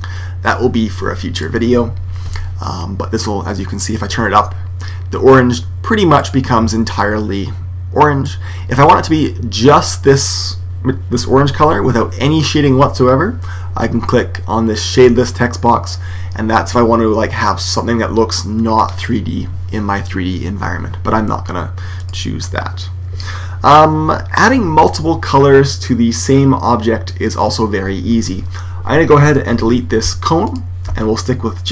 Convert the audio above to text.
That will be for a future video. But this will, as you can see, if I turn it up, the orange pretty much becomes entirely orange. If I want it to be just this orange color without any shading whatsoever, I can click on this shadeless text box, and that's if I want to like have something that looks not 3D in my 3D environment, but I'm not gonna choose that. Adding multiple colors to the same object is also very easy. I'm gonna go ahead and delete this cone, and we'll stick with